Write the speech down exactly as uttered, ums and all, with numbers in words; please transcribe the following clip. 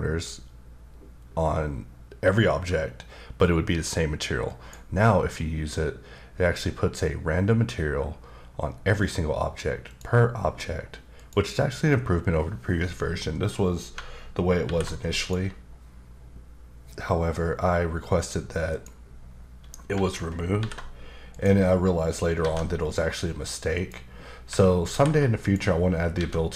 on every object, but it would be the same material. Now if you use it, it actually puts a random material on every single object per object, which is actually an improvement over the previous version. This was the way it was initially. However, I requested that it was removed, and I realized later on that it was actually a mistake. So someday in the future, I want to add the ability